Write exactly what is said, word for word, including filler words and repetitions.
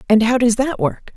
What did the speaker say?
And how does that work?